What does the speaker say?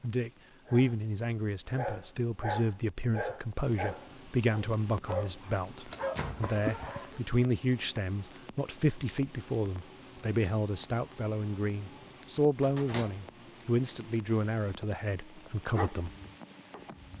and Dick, who even in his angriest temper still preserved the appearance of composure, began to unbuckle his belt. And there, between the huge stems, not 50 feet before them, they beheld a stout fellow in green, sore blown with running, who instantly drew an arrow to the head and covered them.